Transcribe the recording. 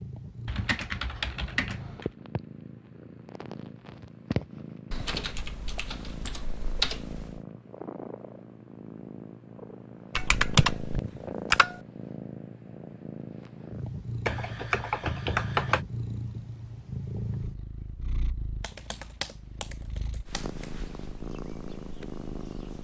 (no speech)